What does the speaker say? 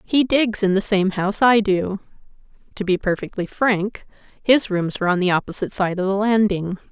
He digs in the same house I do. To be perfectly frank, his rooms were on the opposite side of the landing,